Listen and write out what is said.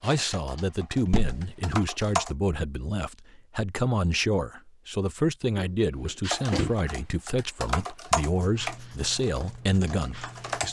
I saw that the 2 men, in whose charge the boat had been left, had come on shore, so the first thing I did was to send Friday to fetch from it the oars, the sail, and the gun.